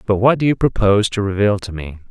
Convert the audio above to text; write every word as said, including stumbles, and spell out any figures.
But what do you propose to reveal to me?